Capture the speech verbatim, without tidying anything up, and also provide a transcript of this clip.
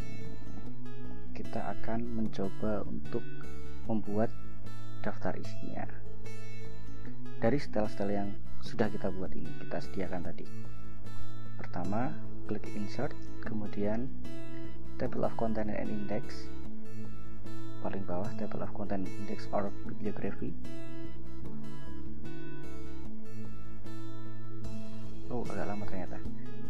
kita akan mencoba untuk membuat daftar isinya dari style-style yang sudah kita buat ini, kita sediakan tadi. Pertama, klik insert, kemudian table of content and index, paling bawah table of content index or bibliography. Oh, agak lama ternyata.